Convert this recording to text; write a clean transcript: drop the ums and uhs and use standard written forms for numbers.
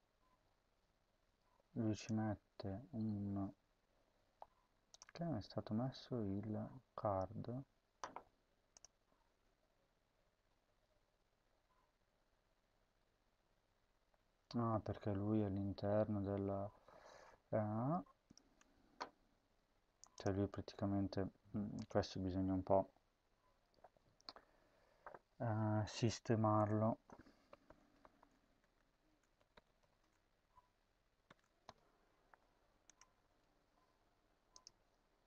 Lui ci mette un... che non è stato messo il card. Ah, perché lui è all'interno della... cioè lui praticamente... questo bisogna un po' sistemarlo.